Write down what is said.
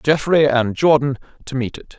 Jeffrey and Jordan to meet it.